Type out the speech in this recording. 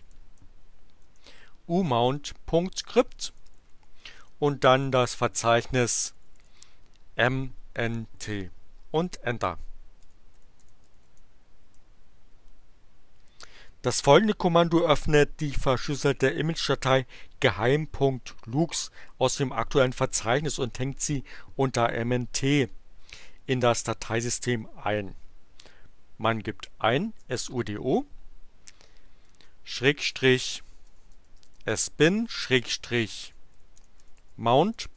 umount.script und dann das Verzeichnis mnt und Enter. Das folgende Kommando öffnet die verschlüsselte Image-Datei geheim.lux aus dem aktuellen Verzeichnis und hängt sie unter mnt in das Dateisystem ein. Man gibt ein sudo /sbin /mount